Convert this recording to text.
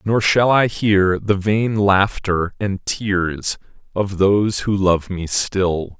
nor shall I hear the vain laughter and tears of those who love me still.